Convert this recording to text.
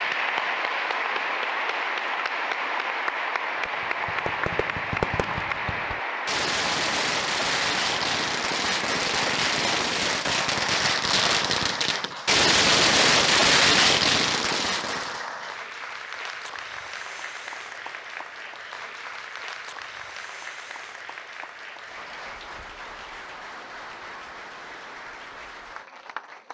(no speech)